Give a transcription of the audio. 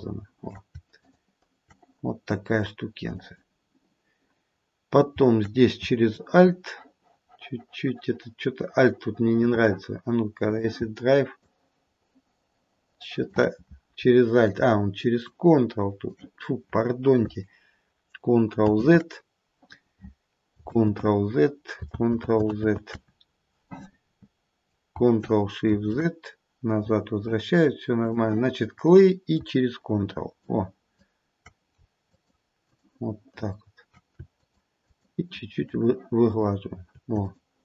Вот такая штукенция. Потом здесь через Alt. Чуть-чуть это что-то Alt тут мне не нравится. А ну-ка, если Drive. Что-то через Alt. А, он через Ctrl тут. Фу, пардоньте. Ctrl-Z. Ctrl-Z. Ctrl-Z. Ctrl-Shift-Z. Назад возвращаюсь. Все нормально. Значит, клей и через Ctrl. О. Вот так вот. И чуть-чуть выглаживаю. О.